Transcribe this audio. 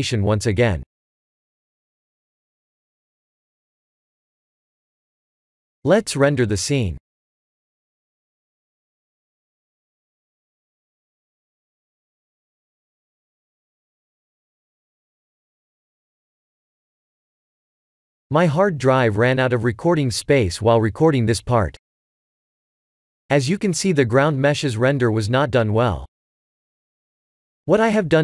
once again. Let's render the scene. My hard drive ran out of recording space while recording this part. As you can see, the ground mesh's render was not done well. What I have done